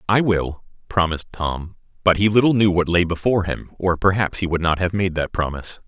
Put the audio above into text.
"I will," promised Tom, but he little knew what lay before him, or perhaps he would not have made that promise.